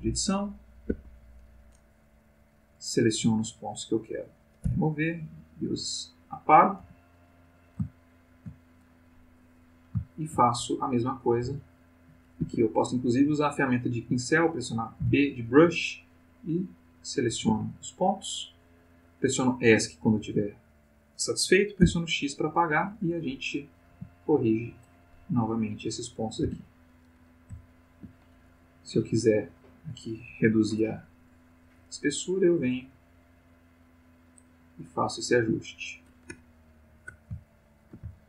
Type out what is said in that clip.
de edição, seleciono os pontos que eu quero remover e os apago. E faço a mesma coisa aqui. Eu posso inclusive usar a ferramenta de pincel, pressionar B de brush e seleciono os pontos. Pressiono ESC quando eu estiver satisfeito, pressiono X para apagar e a gente corrige novamente esses pontos aqui. Se eu quiser aqui reduzir a espessura, eu venho e faço esse ajuste.